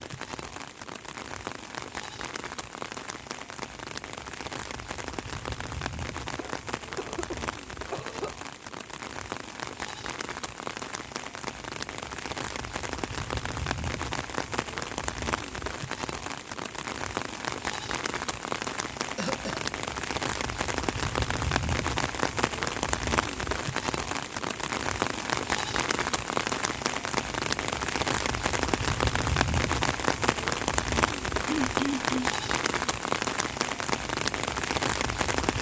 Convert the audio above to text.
(no speech)